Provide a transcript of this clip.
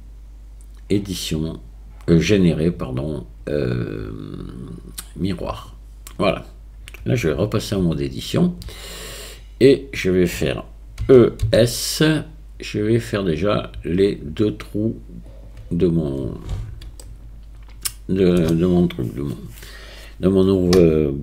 généré, miroir. Voilà. Là, je vais repasser en mode édition et je vais faire ES. Je vais faire déjà les 2 trous de mon truc, de mon nouveau